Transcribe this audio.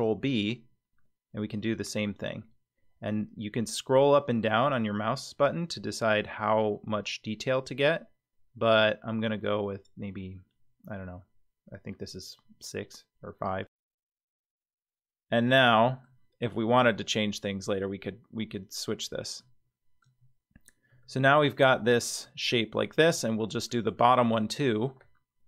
Control B, and we can do the same thing. And you can scroll up and down on your mouse button to decide how much detail to get, but I'm going to go with maybe, I don't know, I think this is 6 or 5. And now, if we wanted to change things later, we could switch this. So now we've got this shape like this, and we'll just do the bottom one too.